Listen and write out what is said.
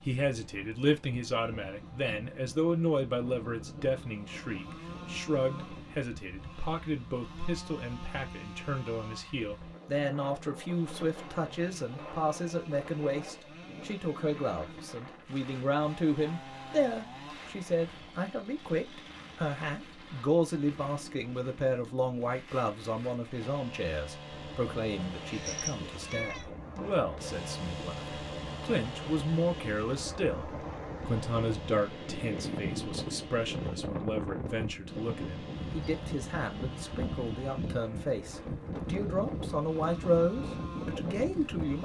He hesitated, lifting his automatic, then, as though annoyed by Leverett's deafening shriek, shrugged, hesitated, pocketed both pistol and packet, and turned on his heel. Then, after a few swift touches and passes at neck and waist, she took her gloves, and, wheeling round to him, "There," she said, "I can be quick." Her hat, gauzily basking with a pair of long white gloves on one of his armchairs, proclaimed that she had come to stay. "Well," said Smith, laughing. Clinch was more careless still. Quintana's dark, tense face was expressionless when Leverett ventured to look at him. He dipped his hand and sprinkled the upturned face. "Dewdrops on a white rose? But again to you,